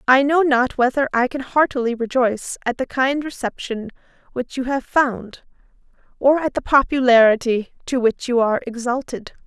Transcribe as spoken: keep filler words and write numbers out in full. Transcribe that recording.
I know not whether I can heartily rejoice at the kind reception which you have found, or at the popularity to which you are exalted.